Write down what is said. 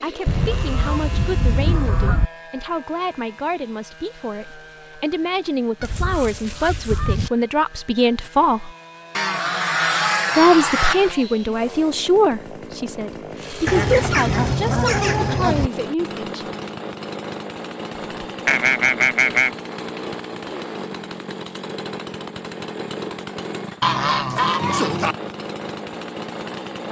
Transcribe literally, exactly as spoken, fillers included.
I kept thinking how much good the rain will do, and how glad my garden must be for it, and imagining what the flowers and buds would think when the drops began to fall. "That is the pantry window, I feel sure," she said, "because this house is just like Uncle Charlie's at Newbridge."